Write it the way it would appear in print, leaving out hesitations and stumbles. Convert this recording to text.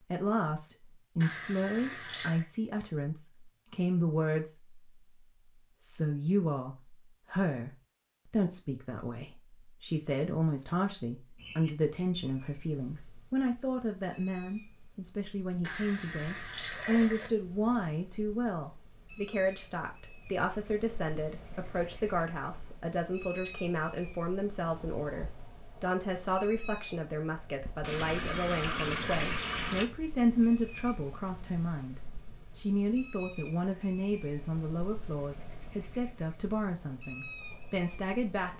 At last, in slow, icy utterance, came the words, "So you are her." "Don't speak that way," she said, almost harshly, under the tension of her feelings. "When I thought of that man, especially when he came today, I understood why too well." The carriage stopped. The officer descended, approached the guardhouse. A dozen soldiers came out and formed themselves in order. Dantès saw the reflection of their muskets by the light of the lamps on the quay. No presentiment of trouble crossed her mind. She merely thought that one of her neighbors on the lower floors had stepped up to borrow something, then staggered back